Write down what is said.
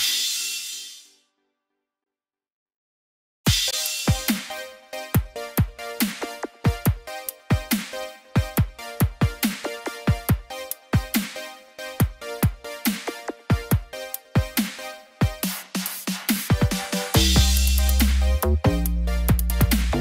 (no speech)